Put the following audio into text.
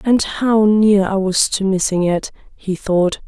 And how near I was to missing it, he thought.